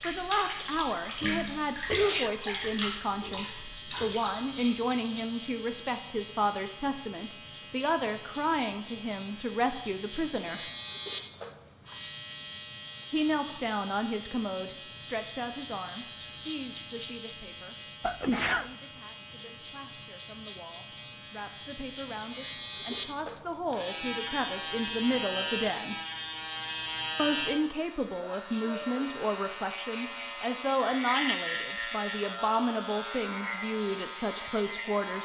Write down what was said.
For the last hour, he had had two voices in his conscience, the one enjoining him to respect his father's testament, the other crying to him to rescue the prisoner. He knelt down on his commode, stretched out his arm, seized the sheet of paper, detached a bit of plaster from the wall, wrapped the paper round it, and tossed the whole through the crevice into the middle of the den. Most incapable of movement or reflection, as though annihilated by the abominable things viewed at such close quarters.